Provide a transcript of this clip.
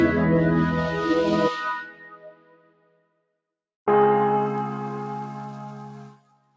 (no speech)